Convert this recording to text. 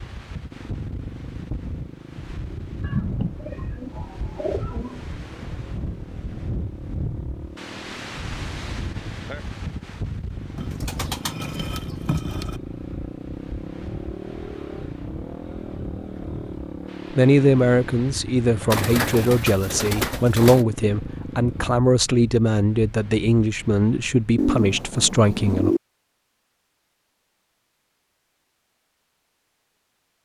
Many of the Americans, either from hatred or jealousy, went along with him and clamorously demanded that the Englishman should be punished for striking an